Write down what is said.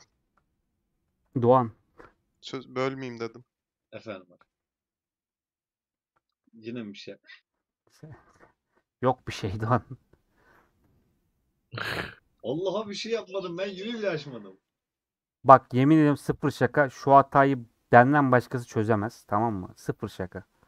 Doğan. Bölmeyeyim dedim. Efendim bak. Yine mi bir şey? Yok bir şey Doğan. Allah'a bir şey yapmadım. Ben yürü bile açmadım. Bak yemin ederim sıfır şaka. Şu hatayı benden başkası çözemez. Tamam mı? Sıfır şaka.